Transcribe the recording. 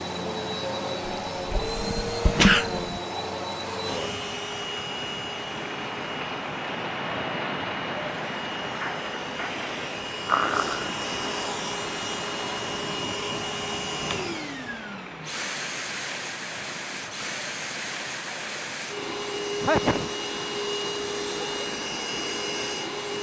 Hut.